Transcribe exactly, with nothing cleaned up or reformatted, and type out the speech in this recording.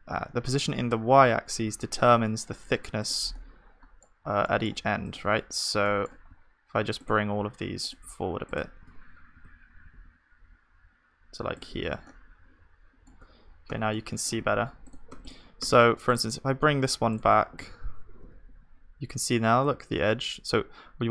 Uh, the position in the y-axis determines the thickness uh, at each end, right? So if I just bring all of these forward a bit, to like here. Okay, now you can see better. So for instance, if I bring this one back, you can see now, look, the edge. So we